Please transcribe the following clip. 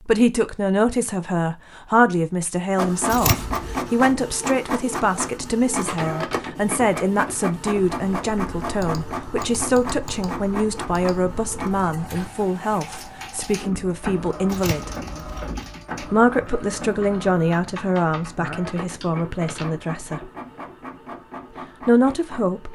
But he took no notice of her, hardly of Mr. Hale himself. He went up straight with his basket to Mrs. Hale, and said in that subdued and gentle tone which is so touching when used by a robust man in full health, speaking to a feeble invalid. Margaret put the struggling Johnny out of her arms back into his former place on the dresser. "No, not of hope,